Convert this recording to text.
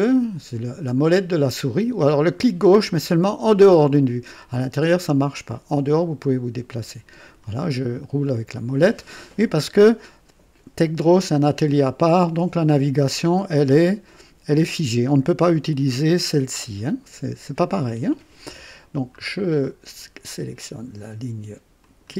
C'est la molette de la souris, ou alors le clic gauche, mais seulement en dehors d'une vue. À l'intérieur, ça ne marche pas. En dehors, vous pouvez vous déplacer. Voilà, je roule avec la molette. Oui, parce que TechDraw, c'est un atelier à part, donc la navigation, elle est figée. On ne peut pas utiliser celle-ci. Hein. C'est pas pareil. Hein. Donc, je sélectionne la ligne qui